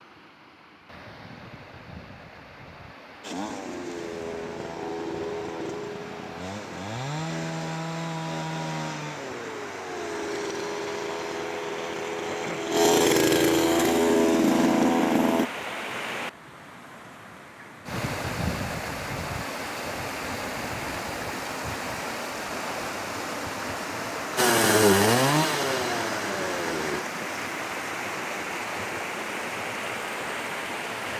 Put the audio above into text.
(no speech)